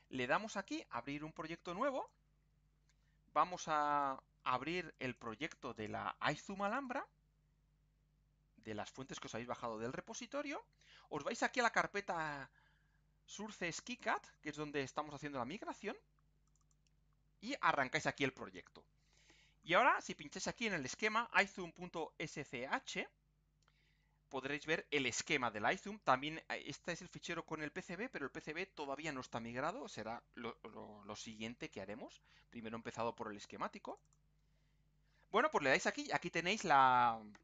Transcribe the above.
Le damos aquí, abrir un proyecto nuevo. Vamos a abrir el proyecto de la iZoom Alhambra, de las fuentes que os habéis bajado del repositorio. Os vais aquí a la carpeta Sources KiCad, que es donde estamos haciendo la migración, y arrancáis aquí el proyecto. Y ahora, si pincháis aquí en el esquema iZoom.sch, podréis ver el esquema del iZoom. También este es el fichero con el PCB, pero el PCB todavía no está migrado. Será lo siguiente que haremos. Primero empezado por el esquemático. Bueno, pues le dais aquí. Aquí tenéis la